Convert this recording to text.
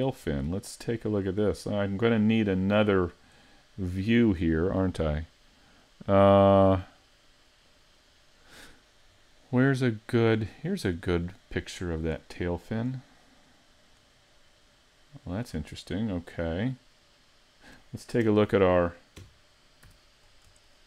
tail fin. Let's take a look at this. I'm going to need another view here, aren't I? Here's a good picture of that tail fin. Well, that's interesting. Okay. Let's take a look at our